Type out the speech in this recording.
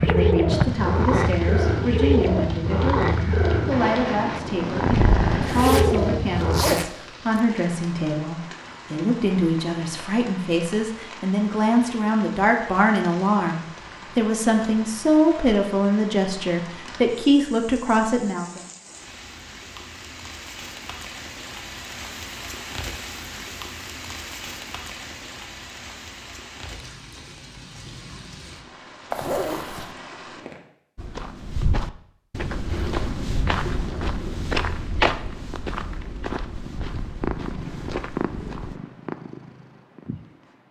They reached the top of the stairs. Virginia went into her room. The lighted wax taper and tall silver candlesticks on her dressing table. They looked into each other's frightened faces and then glanced around the dark barn in alarm. There was something so pitiful in the gesture that Keith looked across at Malcolm.